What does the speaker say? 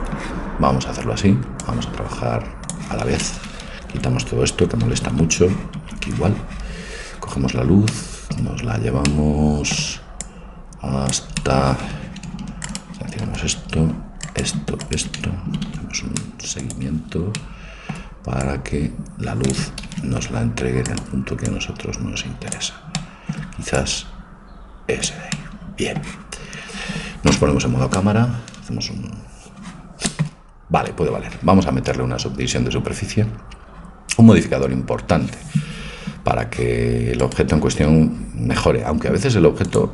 Vamos a hacerlo así, vamos a trabajar a la vez. Quitamos todo esto que molesta mucho, aquí igual. Cogemos la luz, nos la llevamos hasta... Seleccionamos esto, hacemos un seguimiento para que la luz nos la entregue en el punto que a nosotros nos interesa. Quizás ese de ahí. Bien. Nos ponemos en modo cámara, hacemos un... Vale, puede valer. Vamos a meterle una subdivisión de superficie, un modificador importante para que el objeto en cuestión mejore, aunque a veces el objeto